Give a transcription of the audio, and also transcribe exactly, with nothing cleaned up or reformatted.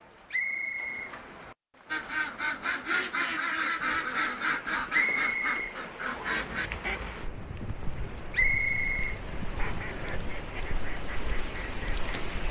(no speech)